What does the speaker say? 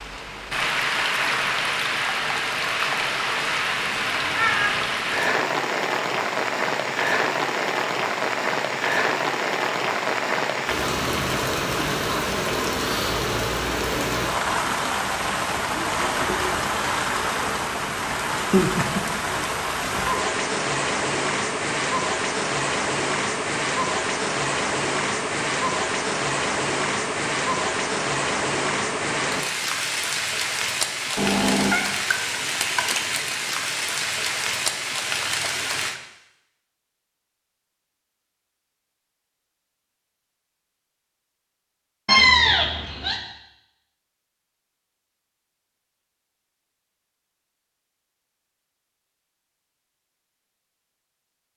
(no speech)